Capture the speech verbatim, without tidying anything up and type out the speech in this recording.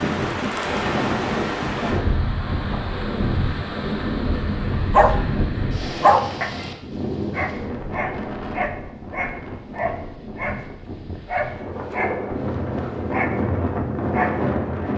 (no speech)